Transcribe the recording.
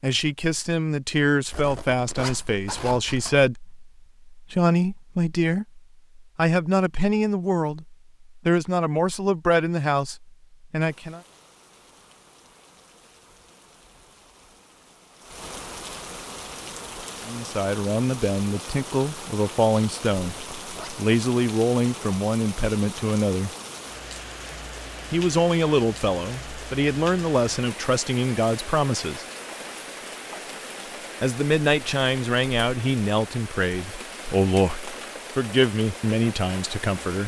As she kissed him, the tears fell fast on his face, while she said, "Johnny, my dear, I have not a penny in the world. There is not a morsel of bread in the house, and I cannot..." Inside, around the bend, the tinkle of a falling stone, lazily rolling from one impediment to another. He was only a little fellow, but he had learned the lesson of trusting in God's promises. As the midnight chimes rang out, he knelt and prayed, "O Lord, forgive me," many times to comfort her.